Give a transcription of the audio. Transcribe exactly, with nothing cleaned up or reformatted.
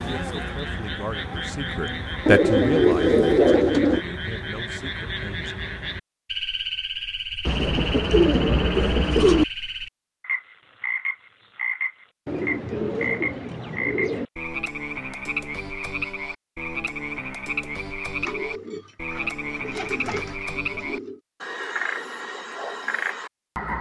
She so carefully guarded her secret that to realize that she had no secret things.